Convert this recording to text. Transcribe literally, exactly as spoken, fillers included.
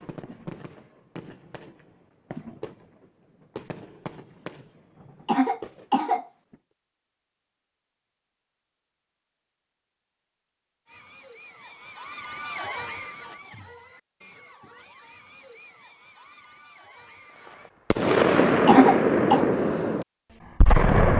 (no speech)